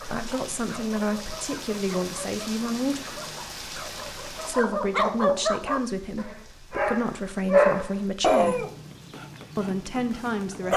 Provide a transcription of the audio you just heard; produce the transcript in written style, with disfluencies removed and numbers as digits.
I've got something that I particularly want to say to you, Ronald. Silverbridge would not shake hands with him, but could not refrain from offering him a chair. More than 10 times the rest